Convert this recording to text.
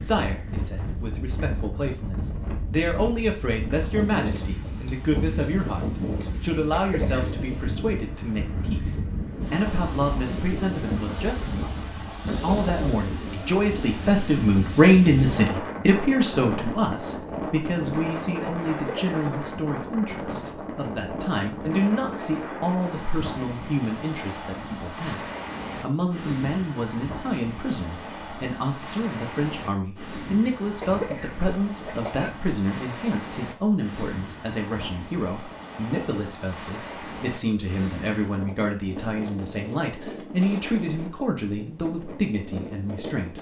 "Sire," he said, with respectful playfulness, "they are only afraid lest your majesty, in the goodness of your heart, should allow yourself to be persuaded to make peace." Anna Pavlovna's presentiment was justified. All that morning, a joyously festive mood reigned in the city. It appears so to us, because we see only the general historic interest of that time, and do not see all the personal human interest that people had. Among the men was an Italian prisoner, an officer of the French army, and Nicholas felt that the presence of that prisoner enhanced his own importance as a Russian hero. Nicholas felt this. It seemed to him that everyone regarded the Italian in the same light, and he treated him cordially, though with dignity and restraint.